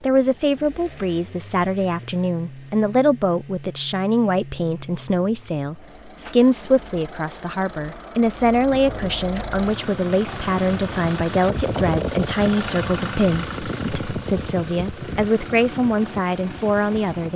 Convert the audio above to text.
There was a favorable breeze this Saturday afternoon, and the little boat, with its shining white paint and snowy sail, skimmed swiftly across the harbor. In the center lay a cushion on which was a lace pattern defined by delicate threads and tiny circles of pins, said Sylvia, as with Grace on one side and Flora on the other